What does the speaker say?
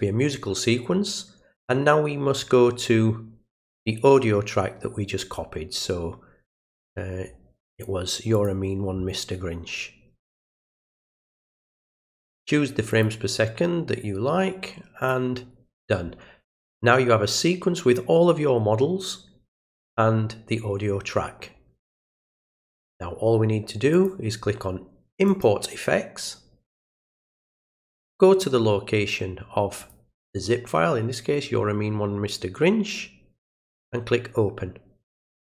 be a musical sequence, and now we must go to the audio track that we just copied. So it was You're a Mean One, Mr. Grinch. Choose the frames per second that you like, and done. Now you have a sequence with all of your models and the audio track. Now all we need to do is click on Import Effects, go to the location of the zip file, in this case You're a Mean One, Mr. Grinch, and click Open.